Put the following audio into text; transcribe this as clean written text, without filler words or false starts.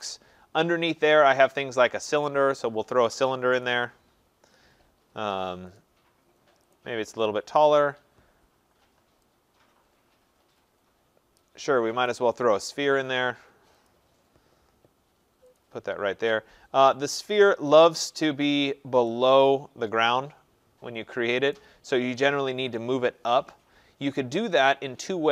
box. Underneath there I have things like a cylinder, so we'll throw a cylinder in there. Maybe it's a little bit taller. Sure, we might as well throw a sphere in there. Put that right there. The sphere loves to be below the ground when you create it, so you generally need to move it up. You could do that in two ways.